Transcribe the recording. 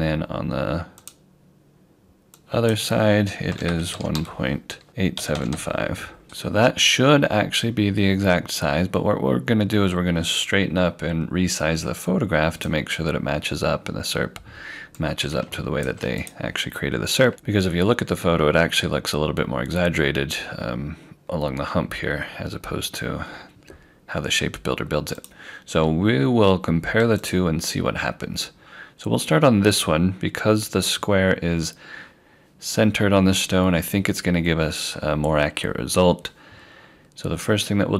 Then on the other side, it is 1.875. So that should actually be the exact size, but what we're going to do is we're going to straighten up and resize the photograph to make sure that it matches up and the SERP matches up to the way that they actually created the SERP. Because if you look at the photo, it actually looks a little bit more exaggerated along the hump here, as opposed to how the shape builder builds it. So we will compare the two and see what happens. So we'll start on this one. Because the square is centered on the stone, I think it's going to give us a more accurate result. So the first thing that we'll